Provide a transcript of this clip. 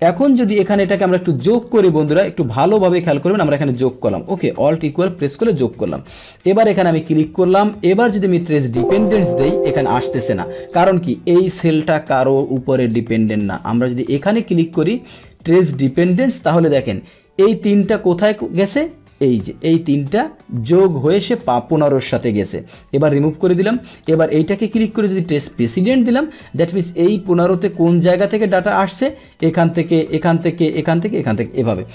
এখন যদি এখানে এটাকে আমরা একটু যোগ করি বন্ধুরা, একটু ভালোভাবে খেয়াল করবেন, আমরা এখানে যোগ করলাম, ওকে, অল্ট ইকুয়াল প্রেস করে যোগ করলাম। এবার এখানে আমি ক্লিক করলাম। এবার যদি আমি ট্রেস ডিপেন্ডেন্স দেই, এখানে আসতেছে না, কারণ কি এই সেলটা কারো উপরে ডিপেন্ডেন্ট না। আমরা যদি এখানে ক্লিক করি ট্রেস ডিপেন্ডেন্স, তাহলে দেখেন এই 3টা কোথায় গেছে, এই যে এই 3টা যোগ হয়ে সে 15-র সাথে গেছে। এবার রিমুভ করে দিলাম। এবার এইটাকে ক্লিক করে যদি ট্রেস প্রেসিডেন্ট দিলাম, দ্যাট মিনস এই 15তে কোন জায়গা থেকে ডাটা আসছে, এখান থেকে এভাবে।